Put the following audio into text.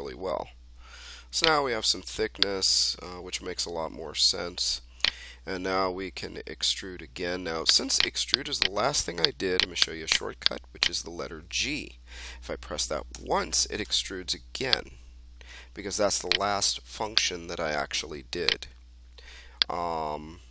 really well. So now we have some thickness, which makes a lot more sense. And now we can extrude again. Now, since extrude is the last thing I did, I'm going to show you a shortcut, which is the letter G. If I press that once, it extrudes again, because that's the last function that I actually did.